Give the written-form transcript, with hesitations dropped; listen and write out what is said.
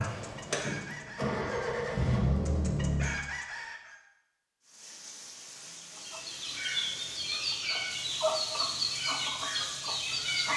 (no speech)